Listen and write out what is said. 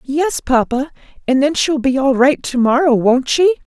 "Yes, Papa, and then she'll be all right tomorrow, won't she?"